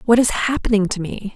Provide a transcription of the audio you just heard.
What is happening to me?